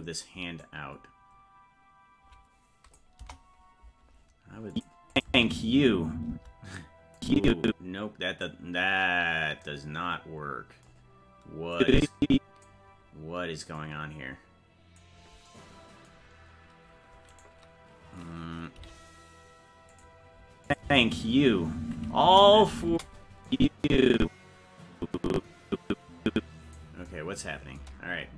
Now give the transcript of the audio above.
this hand out. I would thank you. Nope, that does not work. What is going on here? Thank you. All for you. Okay, what's happening? All right.